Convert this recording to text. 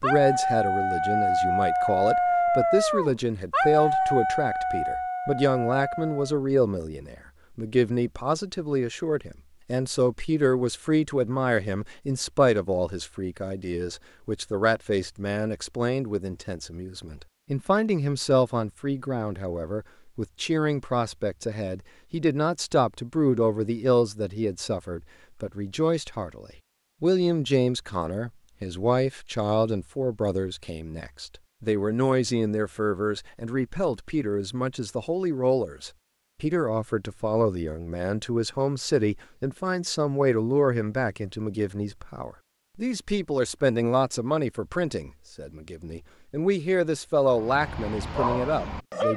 The Reds had a religion, as you might call it, but this religion had failed to attract Peter. But young Lackman was a real millionaire, McGivney positively assured him, and so Peter was free to admire him in spite of all his freak ideas, which the rat-faced man explained with intense amusement. In finding himself on free ground, however, with cheering prospects ahead, he did not stop to brood over the ills that he had suffered, but rejoiced heartily. William James Connor, his wife, child, and 4 brothers came next. They were noisy in their fervors and repelled Peter as much as the Holy Rollers. Peter offered to follow the young man to his home city and find some way to lure him back into McGivney's power. "These people are spending lots of money for printing," said McGivney, "and we hear this fellow Lackman is putting it up. They